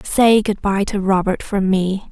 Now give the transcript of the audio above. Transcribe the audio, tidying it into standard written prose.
Say goodbye to Robert from me.